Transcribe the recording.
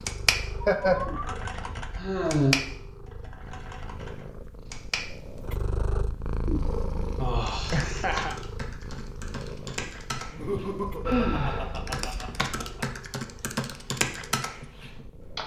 Oh.